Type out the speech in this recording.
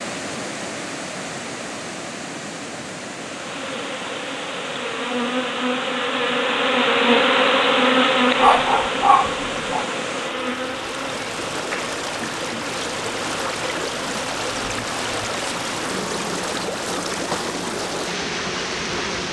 (no speech)